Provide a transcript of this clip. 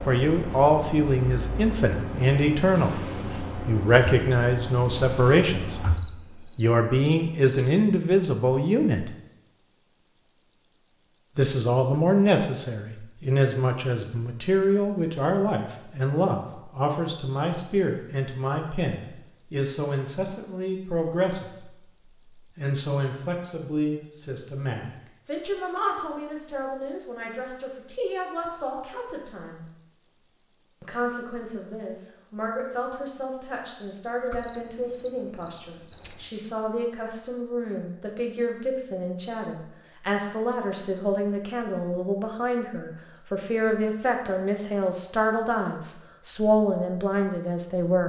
For you, all feeling is infinite and eternal. You recognize no separations. Your being is an indivisible unit. This is all the more necessary, inasmuch as the material which our life and love offers to my spirit and to my pen is so incessantly progressive and so inflexibly systematic. Since your mamma told me this terrible news when I dressed her for tea, I've lost all count of time. In consequence of this, Margaret felt herself touched and started up into a sitting posture. She saw the accustomed room, the figure of Dixon in shadow, as the latter stood holding the candle a little behind her for fear of the effect on Miss Hale's startled eyes, swollen and blinded as they were.